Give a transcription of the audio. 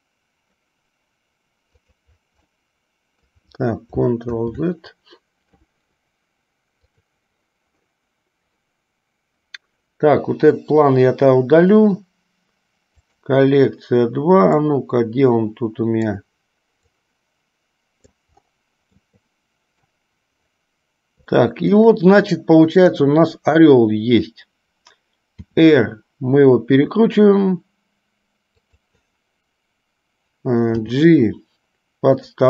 Так, Ctrl-Z. Так, вот этот план я-то удалю. Коллекция 2. А ну-ка, где он тут у меня? Так, и вот, значит, получается, у нас орел есть. R мы его перекручиваем. G подставляем.